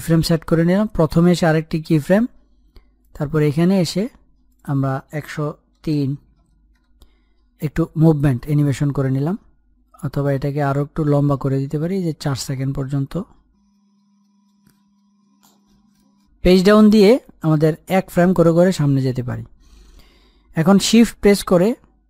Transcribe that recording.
Frame set করে নিলাম। প্রথমে এসে আরেকটি কি ফ্রেম, তারপর এখানে এসে আমরা 103 একটু মুভমেন্ট অ্যানিমেশন করে নিলাম, অথবা এটাকে আরো একটু লম্বা করে দিতে পারি, যে 4 সেকেন্ড পর্যন্ত। পেজ ডাউন দিয়ে আমাদের 1 ফ্রেম করে করে সামনে যেতে পারি। এখন শিফট প্রেস করে